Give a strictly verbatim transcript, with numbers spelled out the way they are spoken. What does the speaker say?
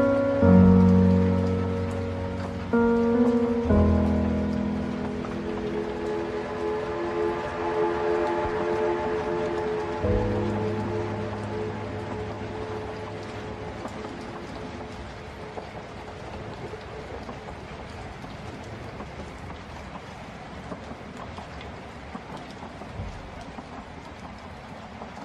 (no speech)